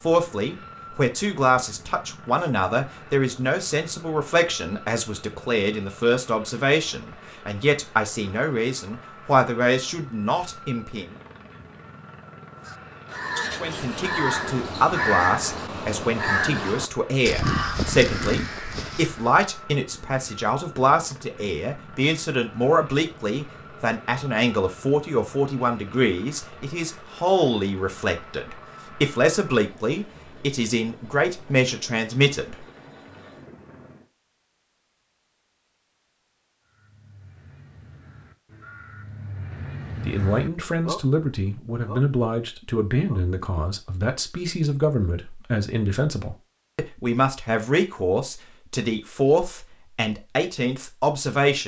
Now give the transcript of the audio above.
Fourthly, where two glasses touch one another, there is no sensible reflection, as was declared in the first observation, and yet I see no reason why the rays should not impinge when contiguous to other glass as when contiguous to air. Secondly, if light in its passage out of glass into air be incident more obliquely than at an angle of 40 or 41 degrees, it is wholly reflected. If less obliquely, it is in great measure transmitted. The enlightened friends to liberty would have been obliged to abandon the cause of that species of government as indefensible. We must have recourse to the 4th and 18th observation.